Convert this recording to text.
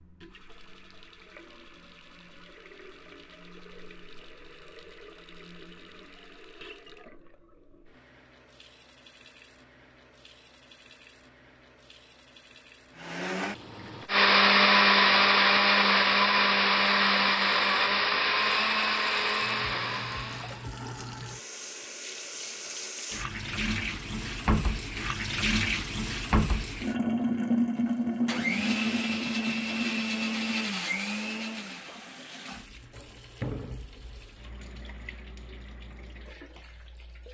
(no speech)